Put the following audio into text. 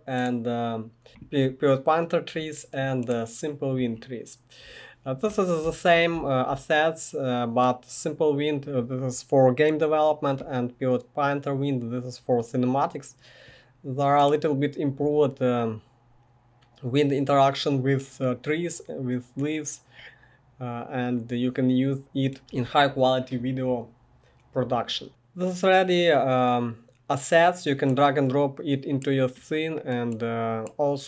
and Piot Panther trees and Simplewind trees. This is the same assets, but Simplewind this is for game development and Piot Panther Wind this is for cinematics. There are a little bit improved wind interaction with trees, with leaves, and you can use it in high quality video production. This is already assets, you can drag and drop it into your scene, and also